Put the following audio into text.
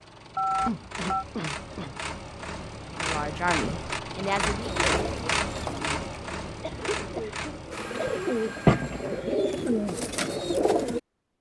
A large army. And as a